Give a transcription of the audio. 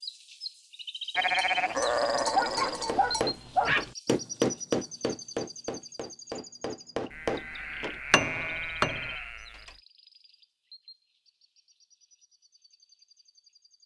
(no speech)